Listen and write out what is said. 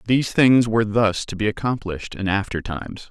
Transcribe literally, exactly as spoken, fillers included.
These things were thus to be accomplished in after times.